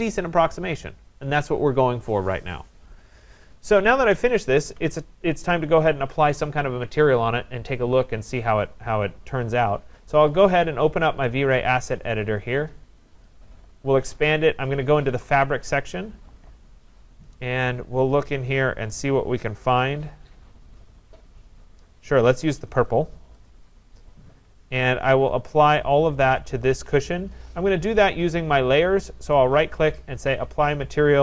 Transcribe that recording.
decent approximation. And that's what we're going for right now. So now that I've finished this, it's time to go ahead and apply some kind of a material on it and take a look and see how it turns out. So I'll go ahead and open up my V-Ray asset editor here. We'll expand it. I'm going to go into the fabric section, and we'll look in here and see what we can find. Sure, let's use the purple. And I will apply all of that to this cushion. I'm going to do that using my layers, so I'll right-click and say Apply Material.